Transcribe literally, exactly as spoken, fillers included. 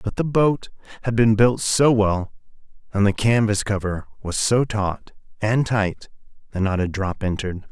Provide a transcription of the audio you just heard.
But the boat had been built so well, and the canvas cover was so taut and tight that not a drop entered.